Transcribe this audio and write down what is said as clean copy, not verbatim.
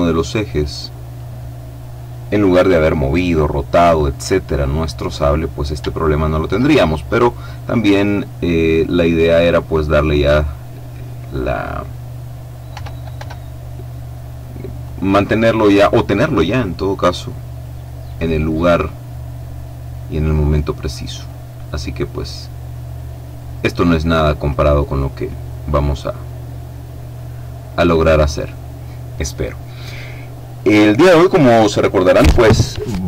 de los ejes, en lugar de haber movido, rotado, etcétera, nuestro sable, pues este problema no lo tendríamos. Pero también la idea era pues darle ya mantenerlo ya, o tenerlo ya en todo caso, en el lugar y en el momento preciso. Así que pues esto no es nada comparado con lo que vamos a lograr hacer, espero. El día de hoy, como se recordarán, pues